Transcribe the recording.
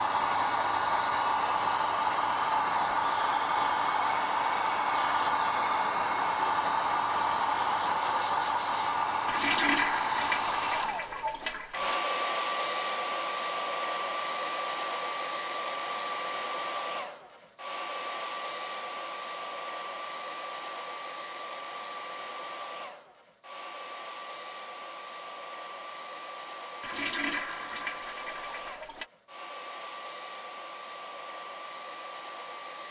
(no speech)